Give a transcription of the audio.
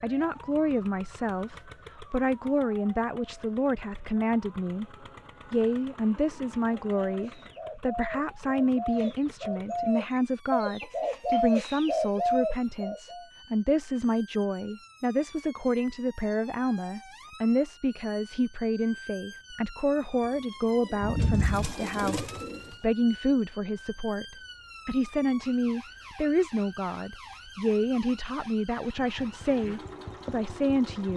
I do not glory of myself, but I glory in that which the Lord hath commanded me. Yea, and this is my glory, that perhaps I may be an instrument in the hands of God, to bring some soul to repentance, and this is my joy. Now this was according to the prayer of Alma, and this because he prayed in faith. And Korihor did go about from house to house, begging food for his support. And he said unto me, There is no God. Yea, and he taught me that which I should say. But I say unto you,